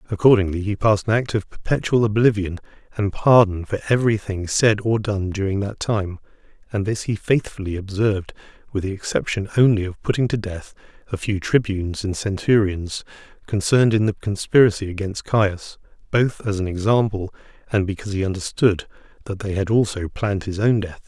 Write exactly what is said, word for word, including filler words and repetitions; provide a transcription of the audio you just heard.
Accordingly, he passed an act of perpetual oblivion and pardon for everything said or done during that time, and this he faithfully observed, with the exception only of putting to death a few tribunes and centurions concerned in the conspiracy against Caius, both as an example and because he understood that they had also planned his own death.